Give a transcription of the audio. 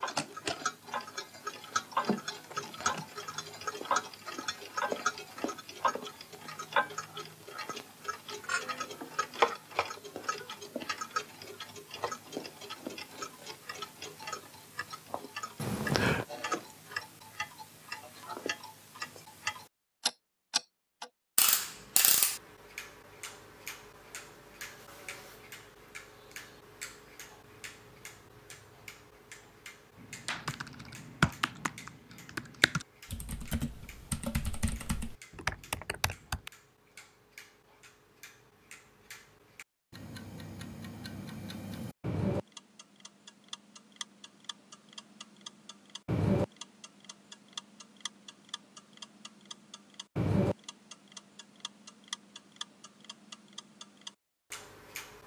(no speech)